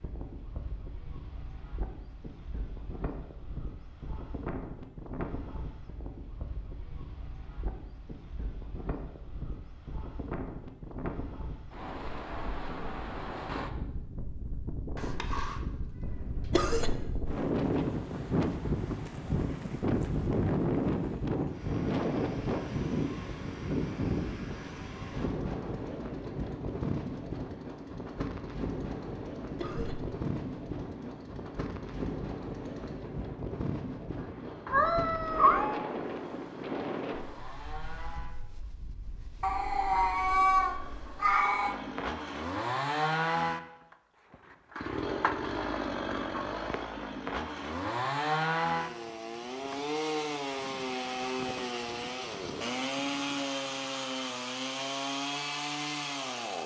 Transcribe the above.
(no speech)